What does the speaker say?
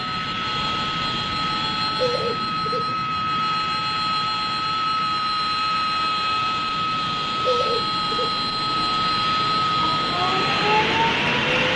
(no speech)